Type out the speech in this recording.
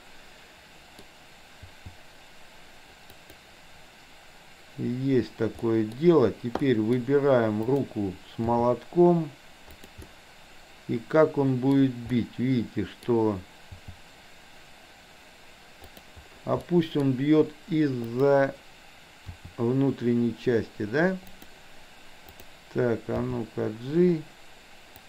Есть такое дело. Теперь выбираем руку с молотком. И как он будет бить. Видите, что... А пусть он бьет из-за внутренней части, да? Так, а ну-ка, G.